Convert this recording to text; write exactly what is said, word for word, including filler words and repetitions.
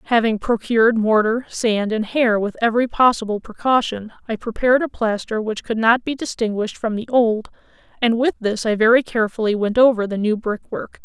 Having procured mortar, sand, and hair with every possible precaution, I prepared a plaster which could not be distinguished from the old, and with this I very carefully went over the new brickwork.